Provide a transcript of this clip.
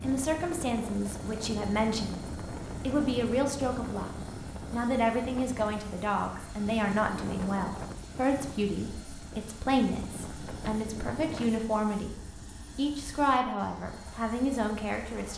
In the circumstances which you have mentioned, it would be a real stroke of luck, now that everything is going to the dogs and they are not doing well. For its beauty, its plainness, and its perfect uniformity, each scribe, however, having his own characteristics